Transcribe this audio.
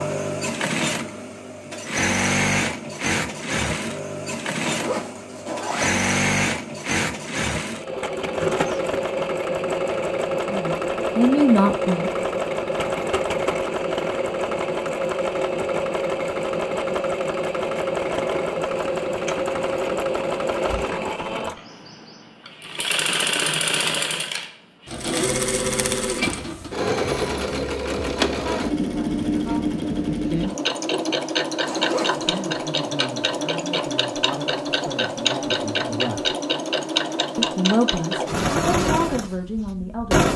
Can you not blink? Verging on the elderly.